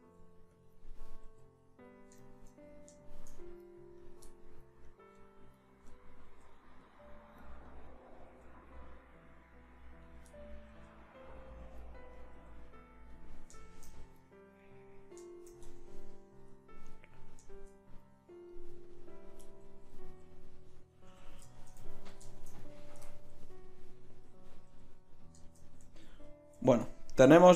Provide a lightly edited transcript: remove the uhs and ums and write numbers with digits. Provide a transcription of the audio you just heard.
Bueno, tenemos